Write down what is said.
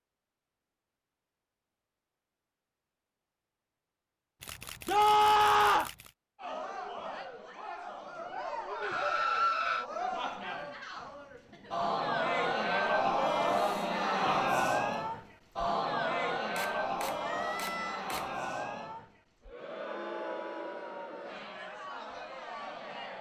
(no speech)